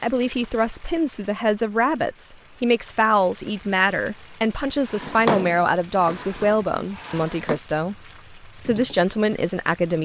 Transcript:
I believe he thrusts pins through the heads of rabbits. He makes fowls eat matter, and punches the spinal marrow out of dogs with whalebone. Monte Cristo. So this gentleman is an academician?